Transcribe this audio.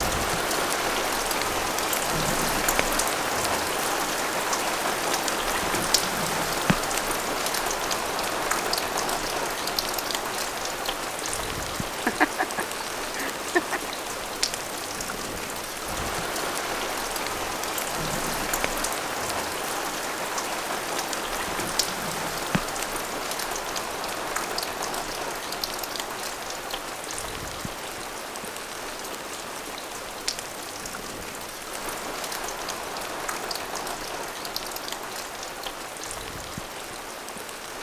(no speech)